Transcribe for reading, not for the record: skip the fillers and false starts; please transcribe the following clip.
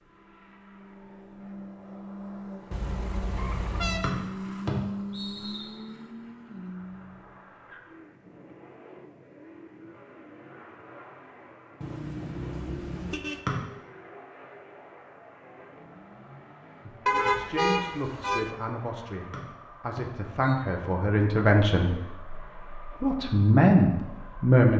Exchanged looks with Anne of Austria, as if to thank her for her intervention. "What men!" murmured